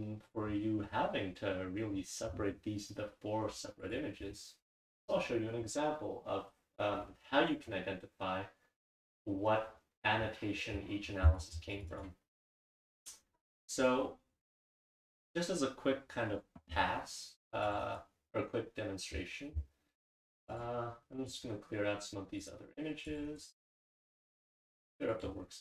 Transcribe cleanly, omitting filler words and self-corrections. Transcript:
for you having to really separate these into 4 separate images. I'll show you an example of how you can identify what annotation each analysis came from. So just as a quick kind of pass, or a quick demonstration, I'm just going to clear out some of these other images, clear up the works.